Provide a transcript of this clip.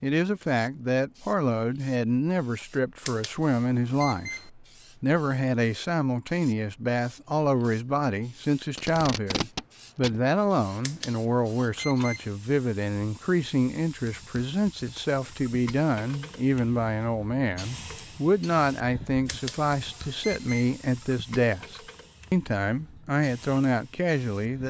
It is a fact that Parload had never stripped for a swim in his life, never had a simultaneous bath all over his body since his childhood. But that alone, in a world where so much of vivid and increasing interest presents itself to be done, even by an old man, would not, I think, suffice to set me at this desk. Meantime, I had thrown out casually that